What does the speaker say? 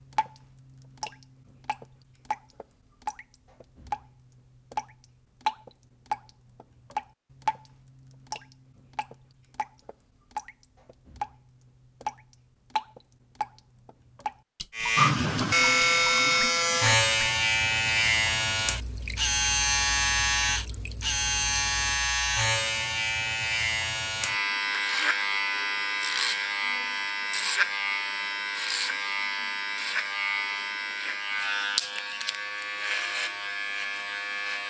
(no speech)